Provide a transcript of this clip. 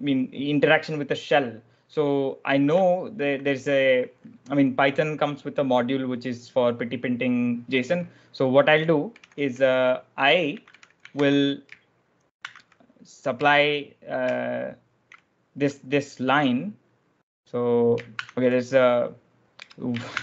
interaction with a shell. So I know there's Python comes with a module which is for pretty printing JSON. So what I'll do is I will supply this line. So okay, there's a